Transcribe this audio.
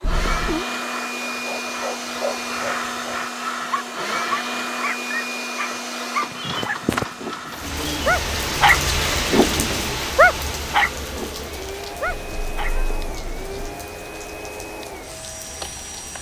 (no speech)